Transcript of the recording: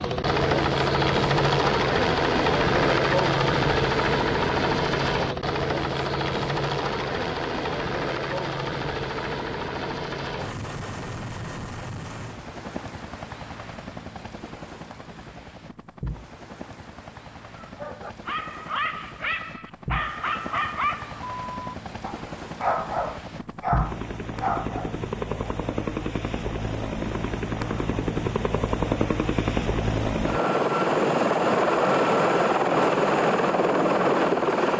(no speech)